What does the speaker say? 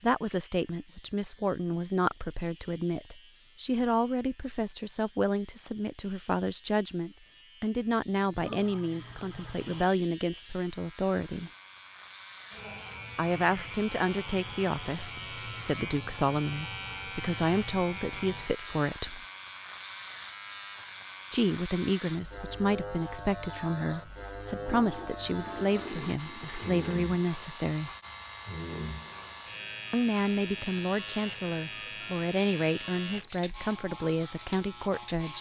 That was a statement which Miss Wharton was not prepared to admit. She had already professed herself willing to submit to her father's judgment, and did not now by any means contemplate rebellion against parental authority. "I have asked him to undertake the office," said the Duke solemnly, "because I am told that he is fit for it." She, with an eagerness which might have been expected from her, had promised that she would slave for him if slavery were necessary. A young man may become Lord Chancellor, or at any rate earn his bread comfortably as a county court judge,